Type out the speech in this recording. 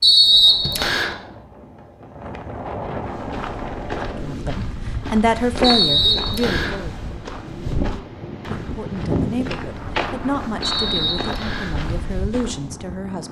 And that her failure, really important in the neighborhood, had not much to do with the acrimony of her allusions to her husband.